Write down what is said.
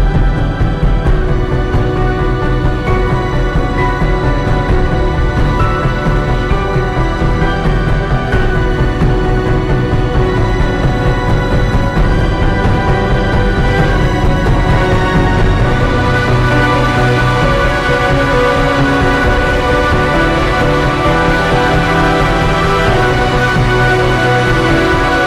(no speech)